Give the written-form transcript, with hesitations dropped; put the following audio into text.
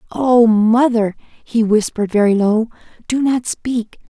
"Oh, Mother," he whispered very low, "do not speak.